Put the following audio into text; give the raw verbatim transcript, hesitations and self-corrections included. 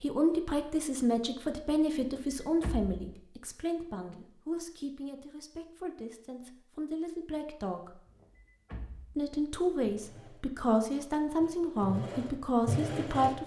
He only practices magic for the benefit of his own family, explained Bungle, who was keeping at a respectful distance from the little black dog. Not in two ways, because he has done something wrong and because he is deprived of